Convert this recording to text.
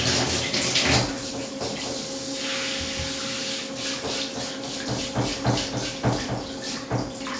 (no speech)